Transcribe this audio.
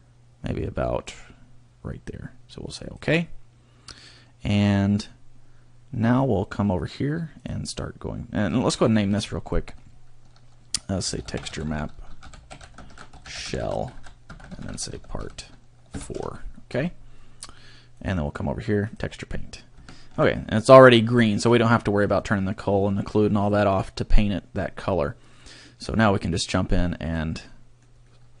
maybe about right there. So we'll say OK. And now we'll come over here and start going. And let's go ahead and name this real quick. Let's say texture map shell, and then say part 4. Okay. And then we'll come over here, texture paint. Okay, and it's already green, so we don't have to worry about turning the cull and the occlude and all that off to paint it that color. So now we can just jump in and